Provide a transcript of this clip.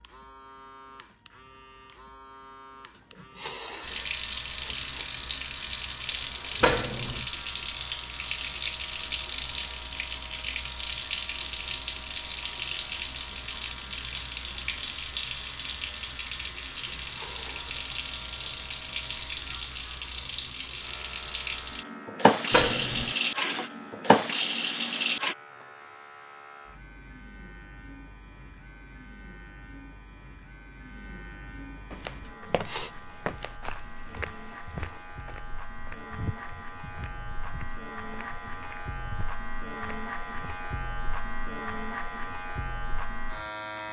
(no speech)